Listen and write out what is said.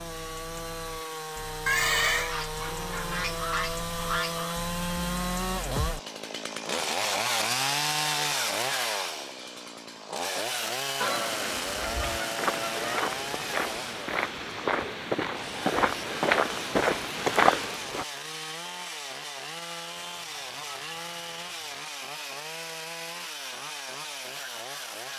(no speech)